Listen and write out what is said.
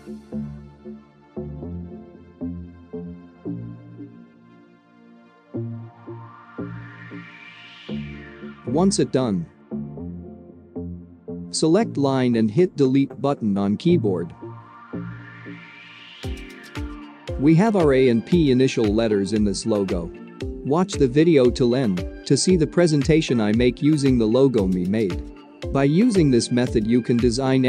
Once it's done, select line and hit delete button on keyboard. We have our A and P initial letters in this logo. Watch the video till end to see the presentation I make using the logo we made. By using this method you can design